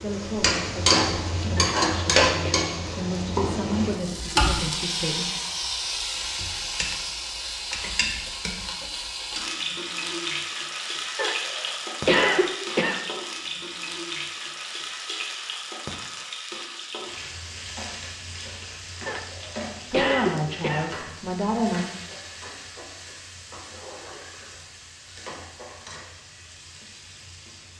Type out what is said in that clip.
There must be someone with it. My daughter.